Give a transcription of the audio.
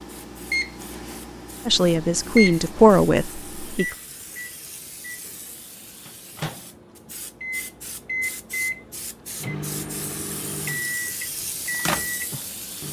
especially of his queen to quarrel with.